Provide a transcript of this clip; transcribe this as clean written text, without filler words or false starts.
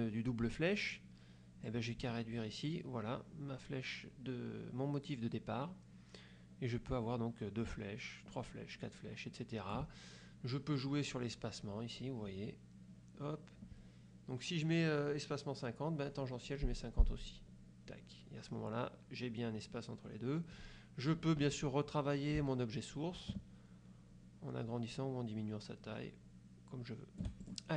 du double flèche, et ben j'ai qu'à réduire ici, voilà, ma flèche de mon motif de départ, et je peux avoir donc 2 flèches, 3 flèches, 4 flèches, etc. Je peux jouer sur l'espacement ici, vous voyez, hop, donc si je mets espacement 50, ben, tangentiel je mets 50 aussi, tac, et à ce moment-là, j'ai bien un espace entre les deux. Je peux bien sûr retravailler mon objet source, en agrandissant ou en diminuant sa taille, comme je veux.